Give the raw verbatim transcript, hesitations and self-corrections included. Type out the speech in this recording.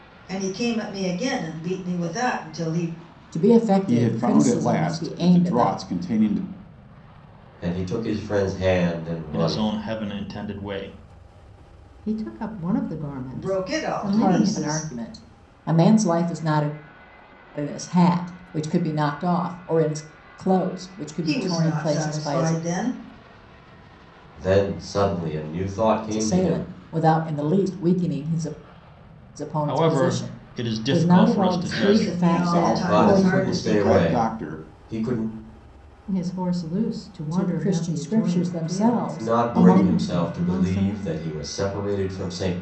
And he came at me again and beat me with that until he... To be effective, he had found at last the draughts containing the... And he took his friend's hand and... In his own heaven-intended way. He took up one of the garments. Broke it off. The heart of an argument. A man's life is not in his hat, which could be knocked off, or in his clothes, which could be torn in places by his... Then. then suddenly a new thought came to him. Without in the least weakening his, his opponent's However, position. It is difficult for us to judge. The fact no, that God couldn't stay away. Doctor. He couldn't. His horse loose to wander Christian scriptures themselves. Not bring himself to believe that he was separated from Satan.